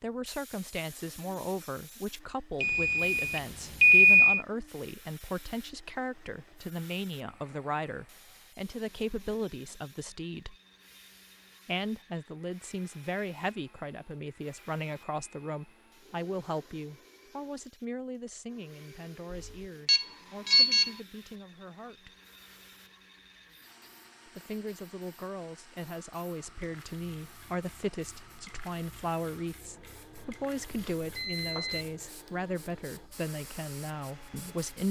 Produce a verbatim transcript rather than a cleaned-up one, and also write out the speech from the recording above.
There were circumstances, moreover, which, coupled with late events, gave an unearthly and portentous character to the mania of the rider, and to the capabilities of the steed. And, as the lid seems very heavy, cried Epimetheus, running across the room, I will help you. Or was it merely the singing in Pandora's ears? Or could it be the beating of her heart? The fingers of little girls, it has always appeared to me, are the fittest to twine flower wreaths. But boys could do it, in those days, rather better than they can now. Was in